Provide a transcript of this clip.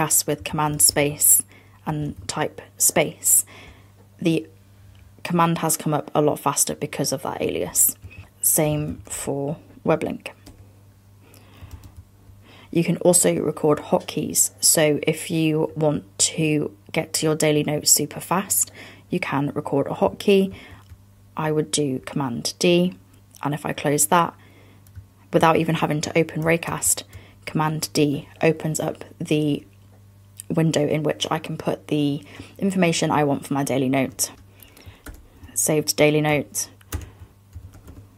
with command space and type space, the command has come up a lot faster because of that alias. Same for WebLink. You can also record hotkeys, so if you want to get to your daily notes super fast, you can record a hotkey. I would do Command D, and if I close that, without even having to open Raycast, Command D opens up the window in which I can put the information I want for my daily note. Saved daily note,